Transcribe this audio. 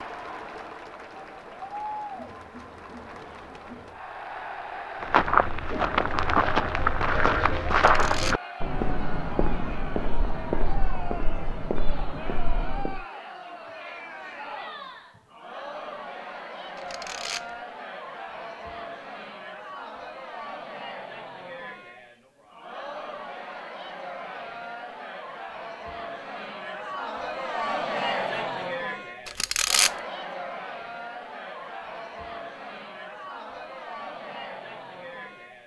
(no speech)